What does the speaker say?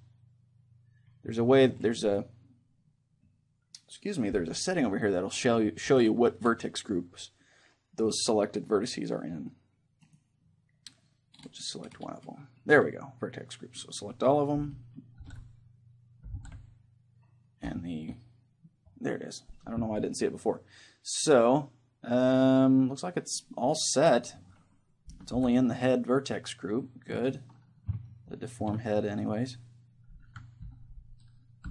there's a setting over here that'll show you what vertex groups those selected vertices are in. We'll just select one of them. There we go, vertex groups. So select all of them. And there it is. I don't know why I didn't see it before. So, looks like it's all set. It's only in the head vertex group. Good. The deform head anyways.